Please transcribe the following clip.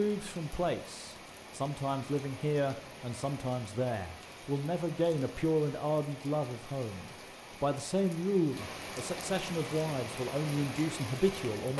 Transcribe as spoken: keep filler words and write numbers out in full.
moves from place, sometimes living here and sometimes there, will never gain a pure and ardent love of home. By the same rule, a succession of wives will only induce an habitual or